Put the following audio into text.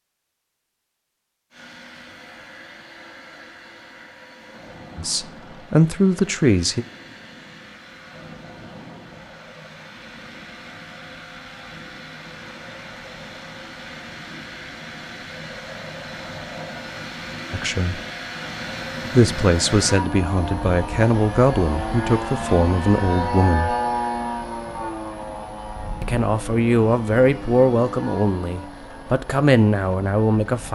And through the trees This place was said to be haunted by a cannibal goblin who took the form of an old woman. I can offer you a very poor welcome only, but come in now and I will make a